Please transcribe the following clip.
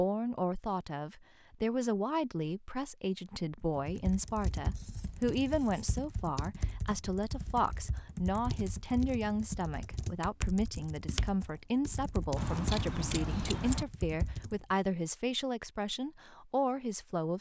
born or thought of, there was a widely press-agented boy in Sparta who even went so far as to let a fox gnaw his tender young stomach without permitting the discomfort inseparable from such a proceeding to interfere with either his facial expression or his flow of